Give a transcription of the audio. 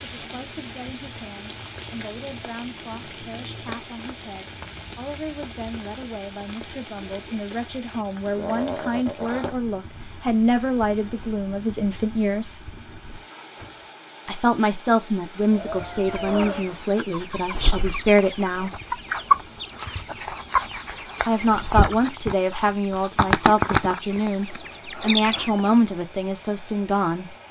with the slice of bread in his hand, and the little brown cloth parish cap on his head, Oliver was then led away by Mr. Bumble from the wretched home where one kind word or look had never lighted the gloom of his infant years. I felt myself in that whimsical state of uneasiness lately, but I shall be spared it now. I have not thought once today of having you all to myself this afternoon, and the actual moment of a thing is so soon gone.